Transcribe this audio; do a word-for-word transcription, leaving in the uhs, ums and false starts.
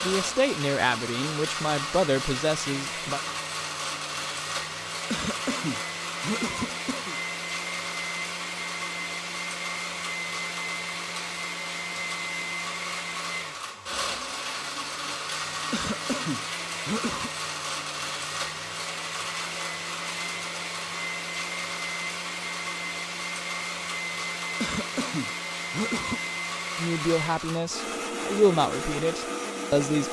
The estate near Aberdeen, which my brother possesses, but... Need real happiness? I will not repeat it. Leslie's